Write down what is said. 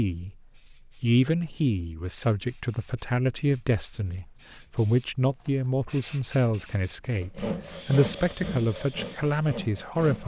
even he was subject to the fatality of destiny, from which not the immortals themselves can escape, and the spectacle of such calamities horrified